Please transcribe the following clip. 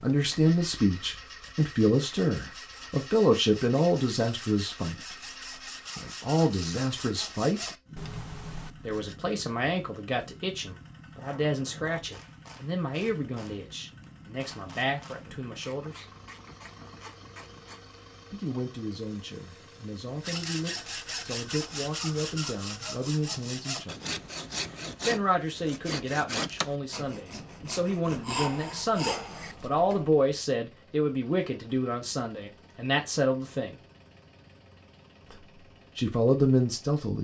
understand the speech, and feel a stir of fellowship in all disastrous fight. All disastrous fight? There was a place on my ankle that got to itching, but I dasn't scratch it, and then my ear begun to itch, next my back, right between my shoulders. He went to his own chair, and as often as he looked, saw Dick walking up and down, rubbing his hands and chuckling. Ben Rogers said he couldn't get out much, only Sundays, and so he wanted to begin next Sunday, but all the boys said it would be wicked to do it on Sunday, and that settled the thing. She followed the men stealthily